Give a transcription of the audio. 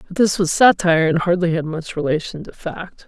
But this was satire and hardly had much relation to fact.